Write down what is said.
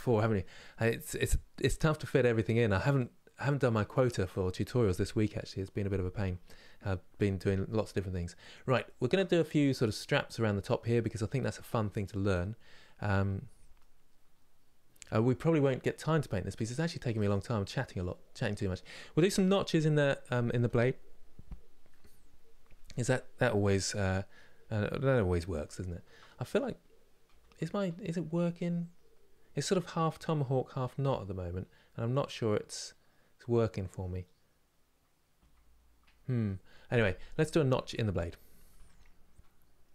before, haven't you? It's tough to fit everything in. I haven't done my quota for tutorials this week, actually. It's been a bit of a pain. I've been doing lots of different things. Right, we're going to do a few sort of straps around the top here because I think that's a fun thing to learn. We probably won't get time to paint this piece. It's actually taking me a long time. I'm chatting too much. We'll do some notches in the blade. Is that always that always works, doesn't it? I feel like is it working? It's sort of half tomahawk, half knot at the moment, and I'm not sure it's working for me. Anyway, let's do a notch in the blade.